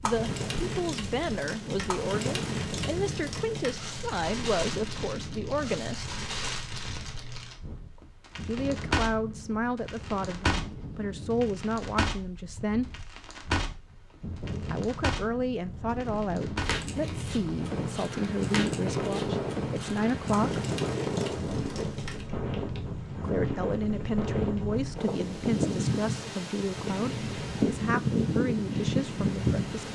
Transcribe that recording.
The People's Banner was the organ, and Mr. Quintus Slide was, of course, the organist. Julia Cloud smiled at the thought of them, but her soul was not watching them just then. I woke up early and thought it all out. Let's see, consulting her wee wristwatch. It's 9 o'clock. Declared Ellen in a penetrating voice to the intense disgust of Julia Cloud, who was happily hurrying the dishes from the breakfast